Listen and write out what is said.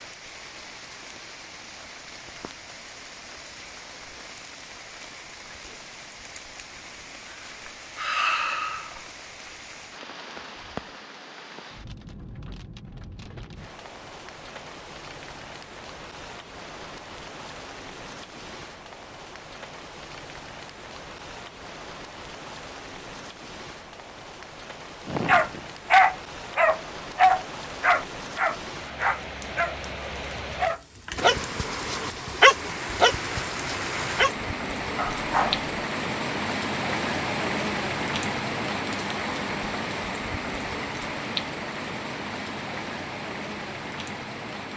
(no speech)